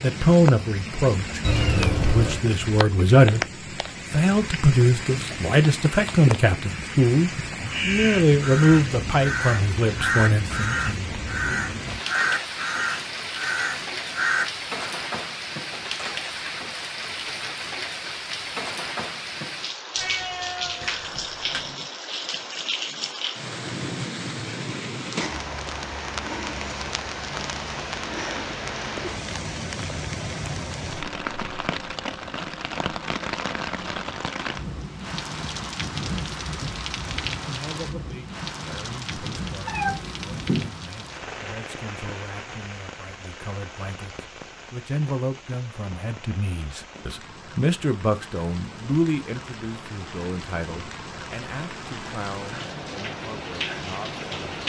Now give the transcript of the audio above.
The tone of reproach in which this word was uttered failed to produce the slightest effect on the captain, who merely removed the pipe from his lips for an instant. Which enveloped them from head to knees. Mr. Buckstone duly introduced his role entitled An Act to Clown